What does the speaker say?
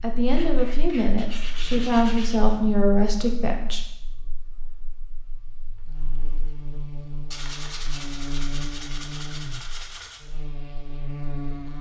At the end of a few minutes she found herself near a rustic bench.